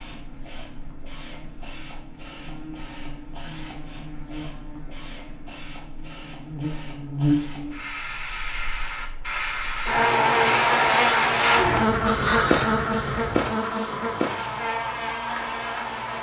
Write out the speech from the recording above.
(no speech)